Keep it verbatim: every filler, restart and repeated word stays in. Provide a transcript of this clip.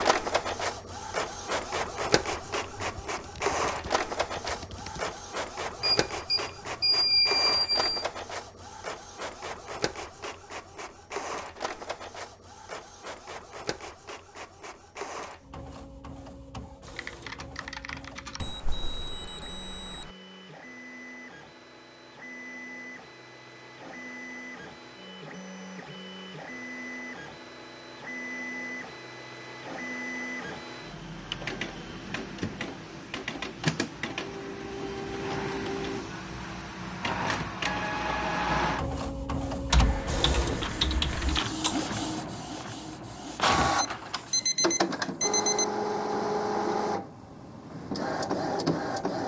(no speech)